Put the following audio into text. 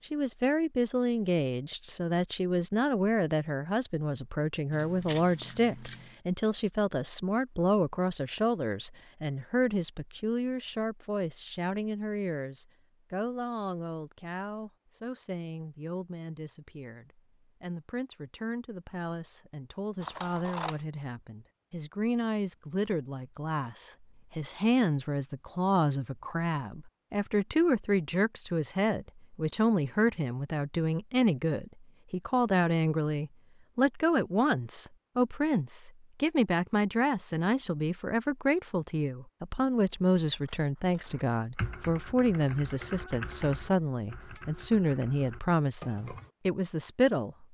She was very busily engaged, so that she was not aware that her husband was approaching her with a large stick, until she felt a smart blow across her shoulders and heard his peculiar sharp voice shouting in her ears, "Go long, old cow." So saying, the old man disappeared, and the prince returned to the palace and told his father what had happened. His green eyes glittered like glass. His hands were as the claws of a crab. After 2 or 3 jerks to his head, which only hurt him without doing any good, he called out angrily, "Let go at once! O prince, give me back my dress, and I shall be forever grateful to you." Upon which Moses returned thanks to God for affording them his assistance so suddenly and sooner than he had promised them. It was the spittle